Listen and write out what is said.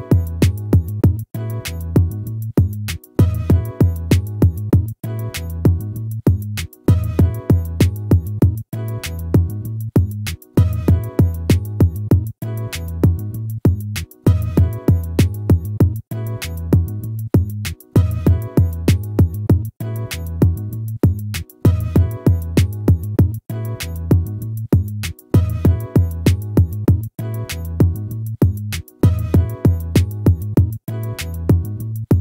(no speech)